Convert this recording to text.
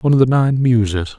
one of the 9 Muses.